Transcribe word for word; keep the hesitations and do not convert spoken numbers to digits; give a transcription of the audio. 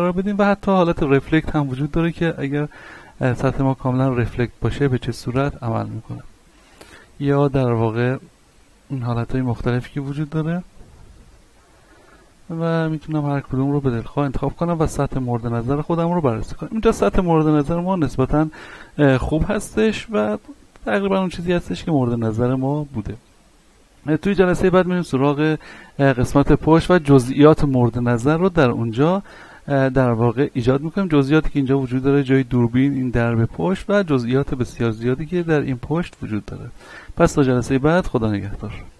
قرار بدیم و حتی حالت رفلکت هم وجود داره که اگر سطح ما کاملا رفلکت باشه به چه صورت عمل میکنه، یا در واقع این حالت های مختلفی که وجود داره و میتونم هر کدوم رو به دلخواه انتخاب کنم و سطح مورد نظر خودم رو بررسی کنم. اینجا سطح مورد نظر ما نسبتا خوب هستش و تقریبا اون چیزی هستش که مورد نظر ما بوده. توی جلسه بعد میریم سراغ قسمت پشت و جزئیات مورد نظر رو در اونجا در واقع ایجاد میکنیم. جزئیاتی که اینجا وجود داره جای دوربین، این درب پشت و جزئیات بسیار زیادی که در این پشت وجود داره. پس تا جلسه بعد، خدا نگهدار.